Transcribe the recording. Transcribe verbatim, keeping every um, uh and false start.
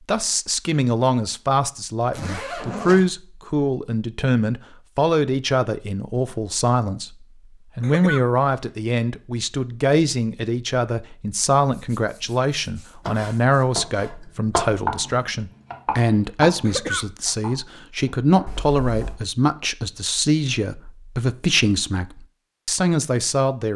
Thus, skimming along as fast as lightning, the crews, cool and determined, followed each other in awful silence. And when we arrived at the end, we stood gazing at each other in silent congratulation on our narrow escape from total destruction. And as mistress of the seas, she could not tolerate as much as the seizure of a fishing smack. Sang as they sailed their